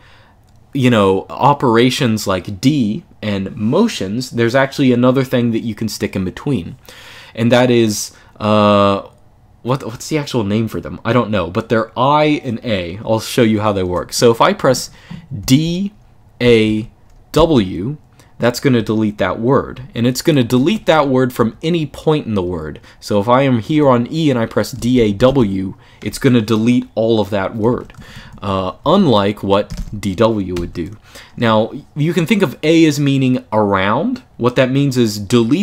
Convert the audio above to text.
operations like D and motions, there's actually another thing that you can stick in between. And that is, what's the actual name for them? I don't know, but they're I and A. I'll show you how they work. So if I press D, A, W, that's going to delete that word. And it's going to delete that word from any point in the word. So if I am here on E and I press D-A-W, it's going to delete all of that word. Unlike what DW would do. Now, you can think of A as meaning around. What that means is delete